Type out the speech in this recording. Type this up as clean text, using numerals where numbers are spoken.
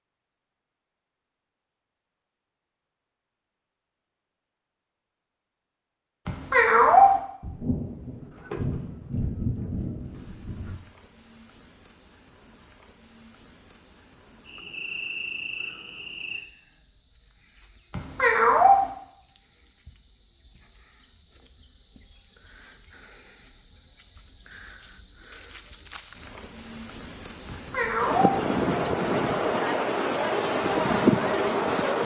(no speech)